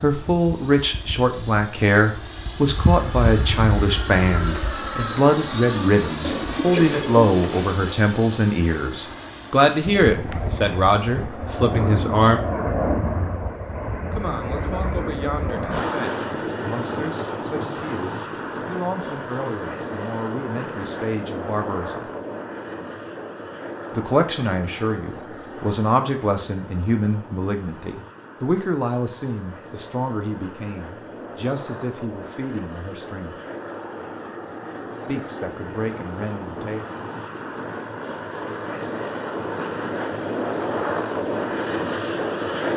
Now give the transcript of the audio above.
Her full, rich, short black hair was caught by a childish band, a blood-red ribbon, holding it low over her temples and ears. "Glad to hear it," said Roger, slipping his arm. "Come on, let's walk over yonder to the fence." Monsters, such as he is, belong to an earlier, more rudimentary stage of barbarism. The collection, I assure you, was an object lesson in human malignity. The weaker Lila seemed, the stronger he became, just as if he were feeding on her strength. Beaks that could break and rend her tail.